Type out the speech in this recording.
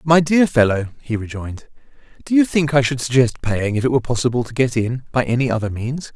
"My dear fellow," he rejoined, "do you think I should suggest paying if it were possible to get in by any other means?